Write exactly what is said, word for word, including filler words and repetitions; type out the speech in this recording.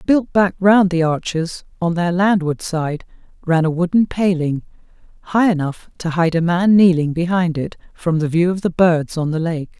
Built back round the archers, on their landward side, ran a wooden paling, high enough to hide a man kneeling behind it from the view of the birds on the lake.